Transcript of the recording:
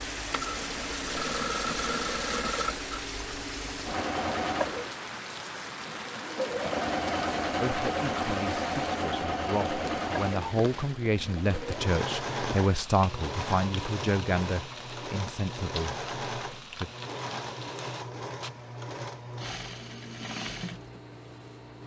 Both were equally speechless with wrath, for when the whole congregation left the church, they were startled to find little Joe Gander insensible.